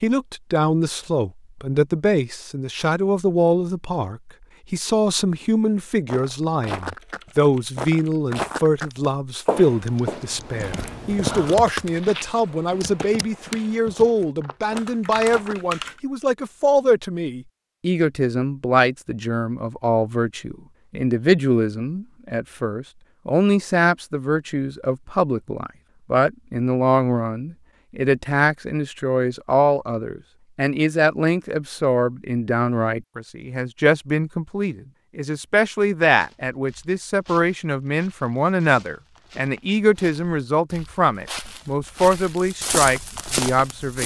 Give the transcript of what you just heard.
He looked down the slope, and at the base, in the shadow of the wall of the park, he saw some human figures lying. Those venal and furtive loves filled him with despair. He used to wash me in the tub when I was a baby 3 years old, abandoned by everyone. He was like a father to me. Egotism blights the germ of all virtue. Individualism, at first, only saps the virtues of public life, but in the long run, it attacks and destroys all others, and is at length absorbed in downright democracy has just been completed, is especially that at which this separation of men from one another, and the egotism resulting from it, most forcibly strikes the observation.